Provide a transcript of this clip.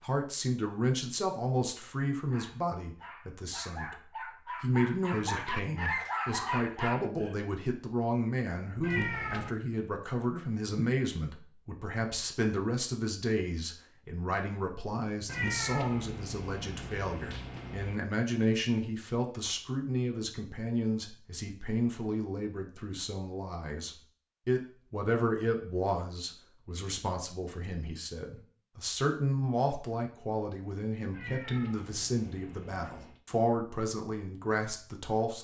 heart seemed to wrench itself almost free from his body at this sight. He made a noise of pain. It was quite probable they would hit the wrong man, who, after he had recovered from his amazement, would perhaps spend the rest of his days in writing replies to the songs of his alleged failure. In imagination, he felt the scrutiny of his companions as he painfully labored through some lies. It, whatever it was responsible for him, he said. A certain moth-like quality within him kept him in the vicinity of the battle. Forward presently and grasped the tall